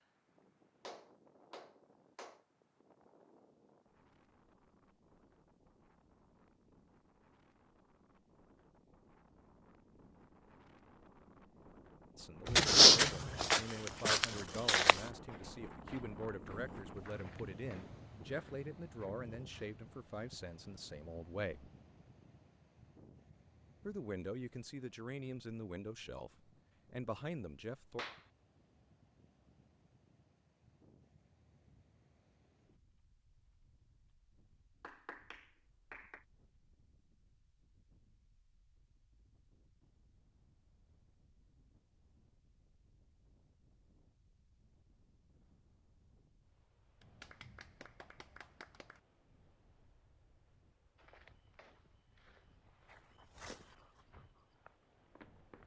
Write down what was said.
Came in with $500 and asked him to see if the Cuban board of directors would let him put it in. Jeff laid it in the drawer and then shaved him for 5 cents in the same old way. Through the window, you can see the geraniums in the window shelf, and behind them, Jeff Thorpe.